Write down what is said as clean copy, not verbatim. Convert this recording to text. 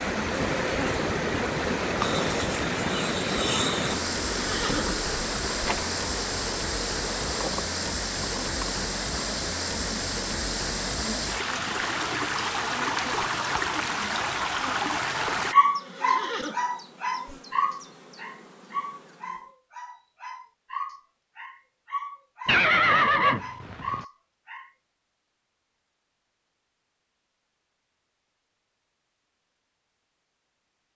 (no speech)